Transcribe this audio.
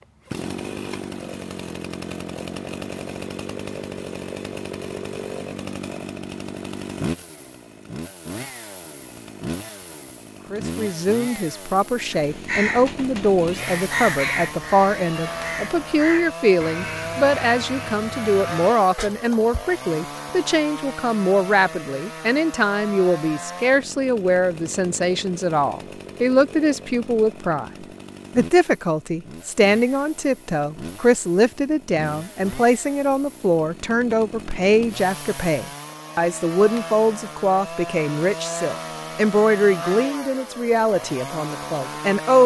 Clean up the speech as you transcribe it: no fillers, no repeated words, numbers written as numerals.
Chris resumed his proper shape and opened the doors of the cupboard at the far end of a peculiar feeling, but as you come to do it more often and more quickly, the change will come more rapidly, and in time you will be scarcely aware of the sensations at all. He looked at his pupil with pride. The difficulty, standing on tiptoe, Chris lifted it down and placing it on the floor, turned over page after page. As the wooden folds of cloth became rich silk, embroidery gleamed in its reality upon the cloak, and